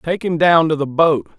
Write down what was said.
Take him down to the boat.